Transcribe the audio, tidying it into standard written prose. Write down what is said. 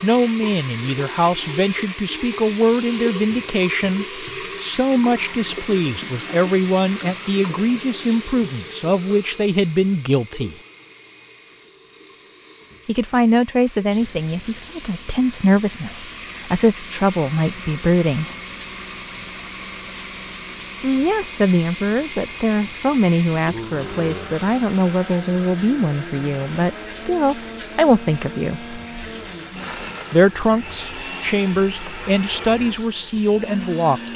No man in either house ventured to speak a word in their vindication, so much displeased was everyone at the egregious imprudence of which they had been guilty. He could find no trace of anything, yet he felt a tense nervousness, as if trouble might be brooding. "Yes," said the Emperor, "but there are so many who ask for a place that I don't know whether there will be one for you, but still, I will think of you." Their trunks, chambers, and studies were sealed and locked